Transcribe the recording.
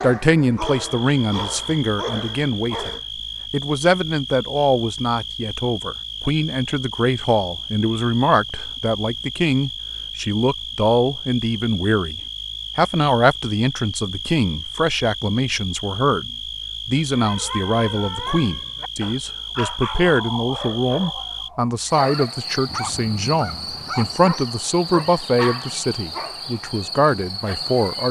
D'Artagnan placed the ring on his finger and again waited. It was evident that all was not yet over. Queen entered the great hall, and it was remarked that, like the king, she looked dull and even weary. Half an hour after the entrance of the king, fresh acclamations were heard. These announced the arrival of the queen. These was prepared in the little room on the side of the Church of Saint Jean, in front of the silver buffet of the city, which was guarded by 4